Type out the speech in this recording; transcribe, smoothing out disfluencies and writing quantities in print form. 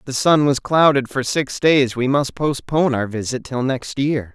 The sun was clouded for 6 days. We must postpone our visit till next year.